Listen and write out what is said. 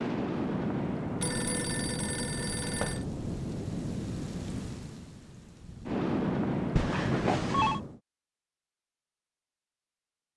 (no speech)